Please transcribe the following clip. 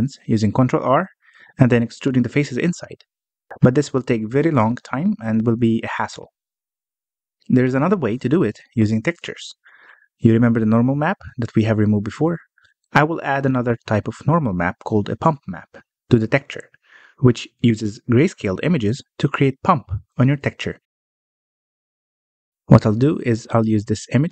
using Ctrl-R and then extruding the faces inside. But this will take very long time and will be a hassle. There is another way to do it using textures. You remember the normal map that we have removed before? I will add another type of normal map called a pump map to the texture, which uses grayscaled images to create pump on your texture. What I'll do is I'll use this image